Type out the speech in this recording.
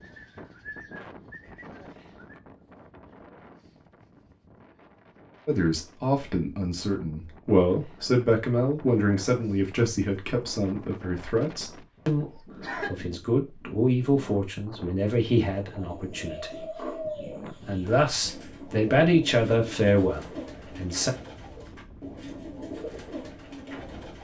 Weather's often uncertain. Well, said Bechamel, wondering suddenly if Jessie had kept some of her threats. Of his good or evil fortunes whenever he had an opportunity. And thus they bade each other farewell, and